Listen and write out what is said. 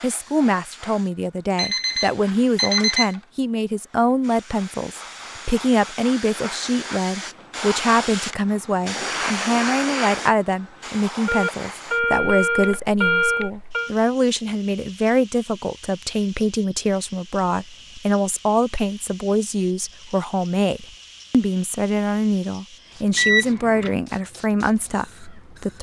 His schoolmaster told me the other day that when he was only 10, he made his own lead pencils, picking up any bits of sheet lead which happened to come his way, and hammering the lead out of them and making pencils that were as good as any in the school. The revolution had made it very difficult to obtain painting materials from abroad, and almost all the paints the boys used were homemade. Beam threaded on a needle, and she was embroidering at a frame unstuck. The